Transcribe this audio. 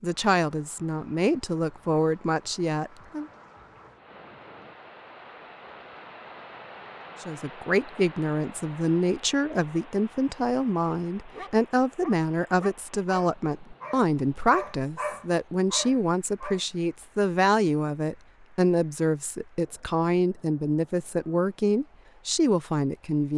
The child is not made to look forward much yet. Shows a great ignorance of the nature of the infantile mind and of the manner of its development. Find in practice that when she once appreciates the value of it and observes its kind and beneficent working, she will find it convenient